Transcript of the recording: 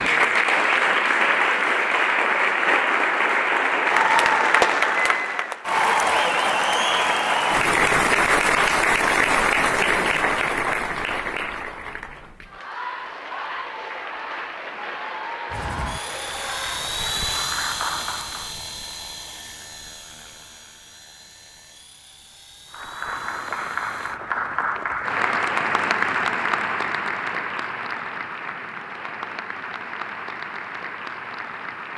(no speech)